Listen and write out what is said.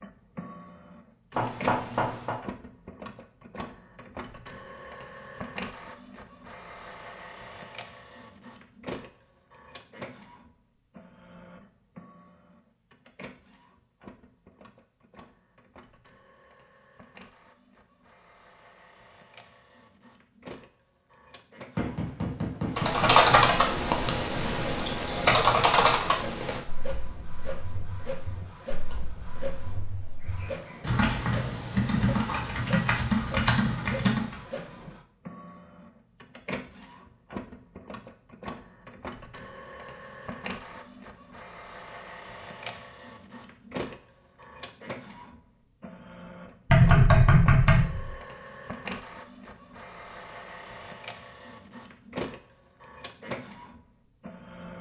(no speech)